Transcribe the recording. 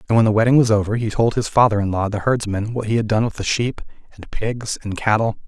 And when the wedding was over, he told his father-in-law, the herdsman, what he had done with the sheep and pigs and cattle.